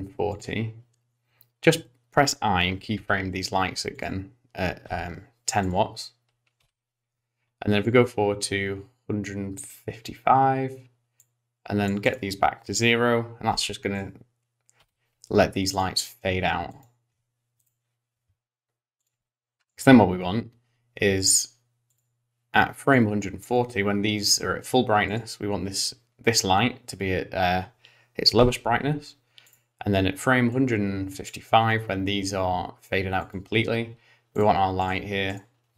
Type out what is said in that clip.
40. Just press I and keyframe these lights again at 10 watts. And then if we go forward to 155 and then get these back to 0, and that's just going to let these lights fade out. Because then what we want is at frame 140, when these are at full brightness, we want this light to be at its lowest brightness. And then at frame 155, when these are faded out completely, we want our light here